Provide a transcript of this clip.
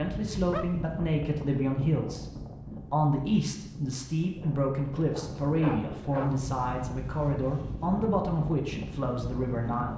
gently sloping but naked Libyan hills. On the east, the steep and broken cliffs of Arabia form the sides of a corridor on the bottom of which flows the river Nile.